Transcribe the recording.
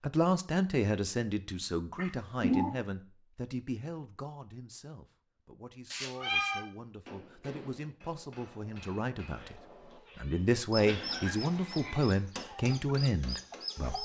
At last Dante had ascended to so great a height in heaven that he beheld God himself. But what he saw was so wonderful that it was impossible for him to write about it. And in this way, his wonderful poem came to an end. Well,